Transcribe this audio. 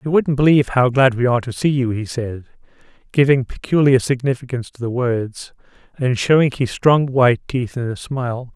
"You wouldn't believe how glad we are to see you," he said, giving peculiar significance to the words, and showing his strong white teeth in a smile.